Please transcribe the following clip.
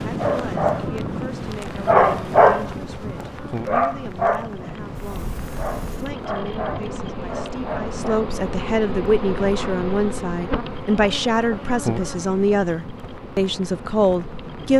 At the mud, we had first to make our way on a dangerous ridge, nearly a mile and a half long, flanked in many places by steep ice slopes at the head of the Whitney Glacier on one side, and by shattered precipices on the other. Stations of cold,